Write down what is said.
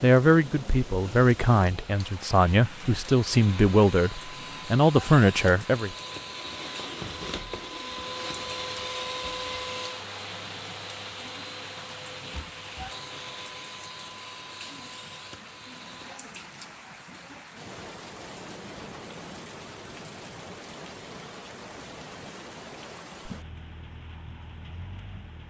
"They are very good people, very kind," answered Sónya, who still seemed bewildered. "And all the furniture, everything."